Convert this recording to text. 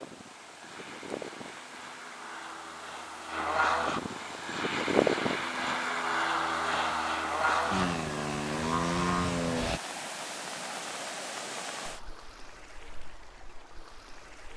(no speech)